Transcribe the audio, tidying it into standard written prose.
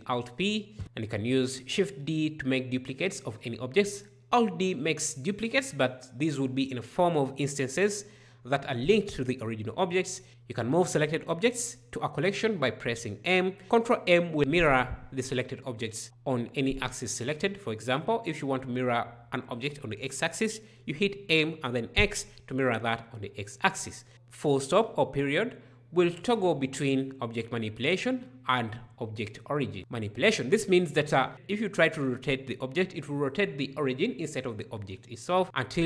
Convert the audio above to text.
Alt P, and you can use Shift D to make duplicates of any objects. Alt D makes duplicates, but these would be in a form of instances that are linked to the original objects. You can move selected objects to a collection by pressing M. Ctrl M will mirror the selected objects on any axis selected. For example, if you want to mirror an object on the x-axis, you hit M and then X to mirror that on the x-axis. Full stop or period will toggle between object manipulation and object origin manipulation. This means that if you try to rotate the object, it will rotate the origin instead of the object itself until